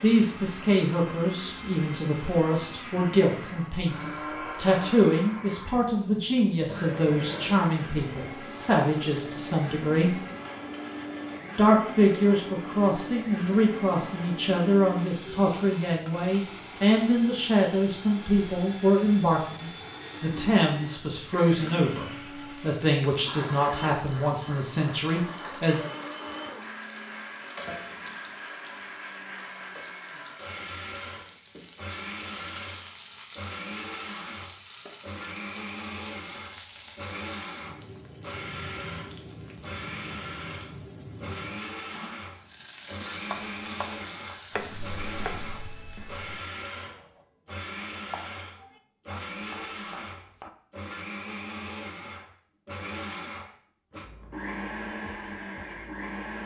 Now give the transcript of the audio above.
These Biscay hookers, even to the poorest, were gilt and painted. Tattooing is part of the genius of those charming people, savages to some degree. Dark figures were crossing and recrossing each other on this tottering endway, and in the shadows some people were embarking. The Thames was frozen over, a thing which does not happen once in a century, as